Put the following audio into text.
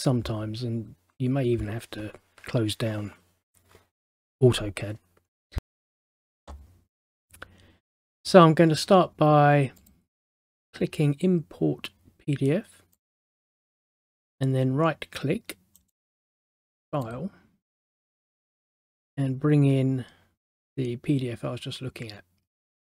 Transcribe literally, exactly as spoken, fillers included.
sometimes, and you may even have to close down AutoCAD. So I'm going to start by clicking Import P D F and then right click File and bring in the P D F I was just looking at.